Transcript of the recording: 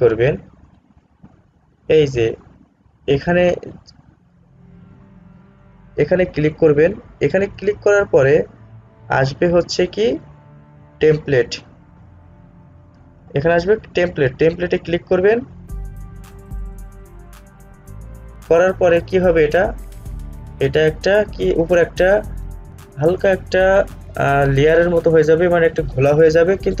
করবেন, এই যে এখানে ক্লিক করবেন। এখানে ক্লিক করার পরে আসবে হচ্ছে কি টেমপ্লেট, এখানে আসবে টেমপ্লেটে ক্লিক করবেন। করার পরে কি হবে, এটা একটা কি উপরে একটা হালকা একটা লেয়ারের মতো হয়ে যাবে, মানে একটা ঘোলা হয়ে যাবে, কিন্তু